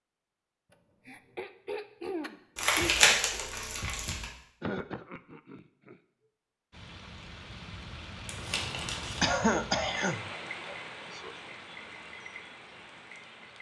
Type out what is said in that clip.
(no speech)